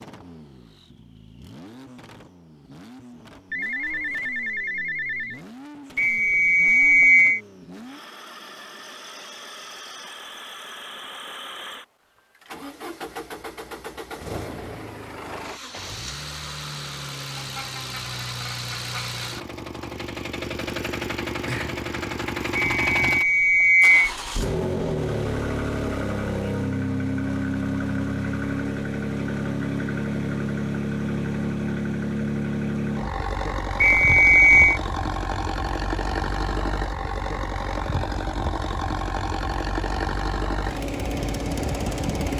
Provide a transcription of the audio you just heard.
(no speech)